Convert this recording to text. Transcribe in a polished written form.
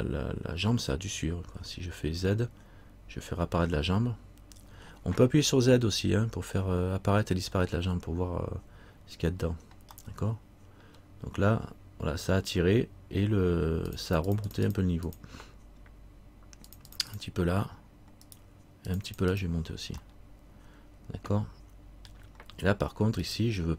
la jambe, ça a dû suivre. Si je fais Z, je vais faire apparaître la jambe. On peut appuyer sur Z aussi hein, pour faire apparaître et disparaître la jambe pour voir ce qu'il y a dedans. D'accord? Donc là, voilà, ça a tiré et ça a remonté un peu le niveau. Un petit peu là. Et un petit peu là, je vais monter aussi. D'accord? Et là, par contre, ici, je veux